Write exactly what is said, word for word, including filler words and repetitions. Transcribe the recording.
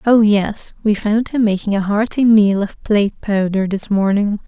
Oh yes, we found him making a hearty meal of plate powder this morning.